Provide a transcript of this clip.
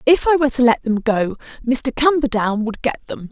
If I were to let them go, Mr. Camperdown would get them.